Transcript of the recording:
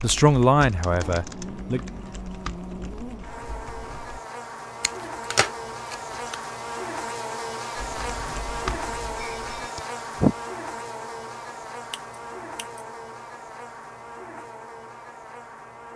The strong line, however, looked...